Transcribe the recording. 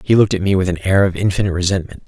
He looked at me with an air of infinite resentment.